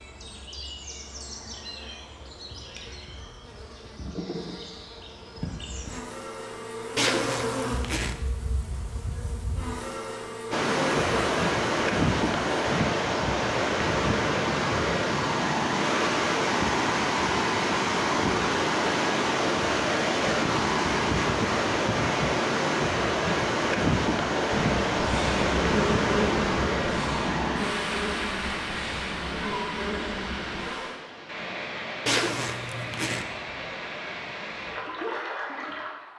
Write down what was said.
(no speech)